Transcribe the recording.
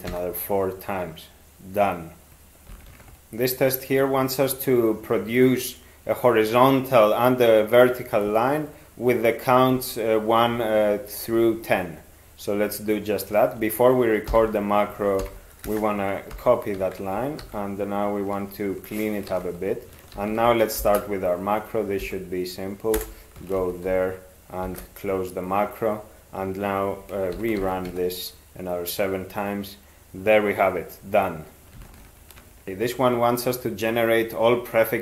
another 4 times. Done. This test here wants us to produce a horizontal and a vertical line with the counts 1 through 10. So let's do just that. Before we record the macro, we want to copy that line, and now we want to clean it up a bit. And now let's start with our macro. This should be simple. Go there and close the macro, and now rerun this another 7 times. There we have it, done. This one wants us to generate all prefixes